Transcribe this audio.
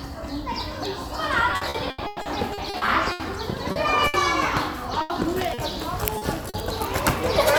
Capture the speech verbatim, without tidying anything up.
(no speech)